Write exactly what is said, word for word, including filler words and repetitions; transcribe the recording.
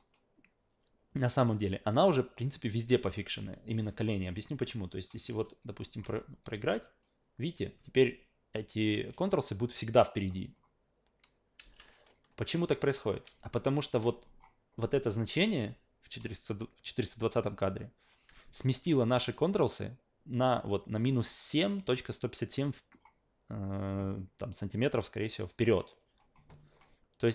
На самом деле она уже, в принципе, везде пофикшена, именно колени. Объясню почему. То есть, если вот, допустим, про проиграть, видите, теперь эти контролсы будут всегда впереди. Почему так происходит? А потому что вот, вот это значение в четыреста двадцатом кадре сместило наши контролсы на, вот, на минус семь точка сто пятьдесят семь э, там, сантиметров, скорее всего, вперед.